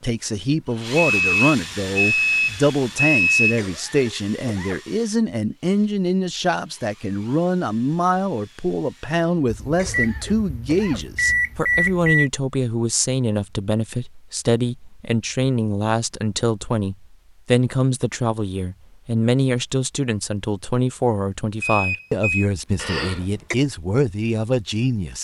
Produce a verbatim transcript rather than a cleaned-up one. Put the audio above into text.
Takes a heap of water to run it though, double tanks at every station, and there isn't an engine in the shops that can run a mile or pull a pound with less than two gauges. For everyone in Utopia who was sane enough to benefit, study, and training last until twenty. Then comes the travel year, and many are still students until twenty-four or twenty-five. Of yours, Mister Idiot, is worthy of a genius.